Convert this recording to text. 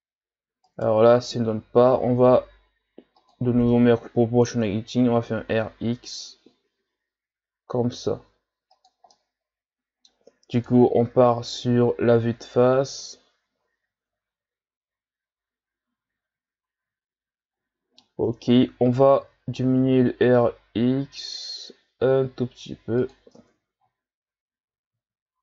Alors là, ça ne donne pas. On va de nouveau mettre proportionality. On va faire un RX. Comme ça. Du coup, on part sur la vue de face. Ok, on va diminuer le RX un tout petit peu.